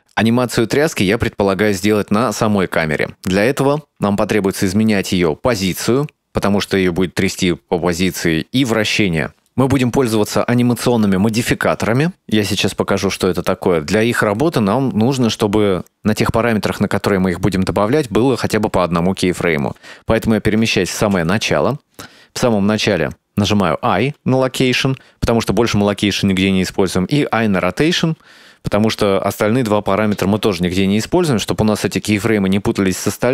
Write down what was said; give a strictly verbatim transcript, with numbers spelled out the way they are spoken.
Анимацию тряски я предполагаю сделать на самой камере. Для этого нам потребуется изменять ее позицию, потому что ее будет трясти по позиции, и вращение. Мы будем пользоваться анимационными модификаторами. Я сейчас покажу, что это такое. Для их работы нам нужно, чтобы на тех параметрах, на которые мы их будем добавлять, было хотя бы по одному кейфрейму. Поэтому я перемещаюсь в самое начало. В самом начале нажимаю I на Location, потому что больше мы Location нигде не используем, и I на Rotation, потому что остальные два параметра мы тоже нигде не используем, чтобы у нас эти кейфреймы не путались с остальными.